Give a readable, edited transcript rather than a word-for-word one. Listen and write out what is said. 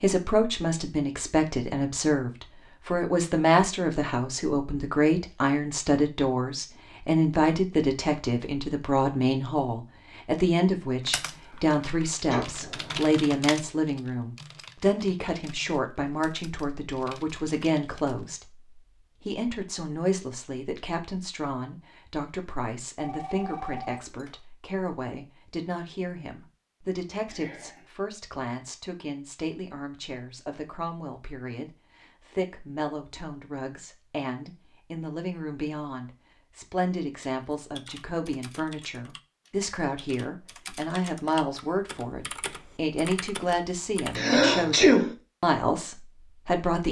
His approach must have been expected and observed, for it was the master of the house who opened the great iron-studded doors and invited the detective into the broad main hall, at the end of which, down 3 steps, lay the immense living room. Dundee cut him short by marching toward the door, which was again closed. He entered so noiselessly that Captain Strawn, Dr. Price, and the fingerprint expert, Carraway, did not hear him. The detective's first glance took in stately armchairs of the Cromwell period, thick, mellow-toned rugs, and, in the living room beyond, splendid examples of Jacobean furniture. This crowd here, and I have Miles' word for it, ain't any too glad to see him, and shows Miles had brought the